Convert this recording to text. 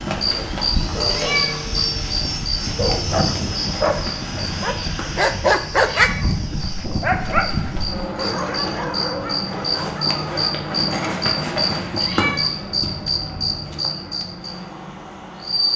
(no speech)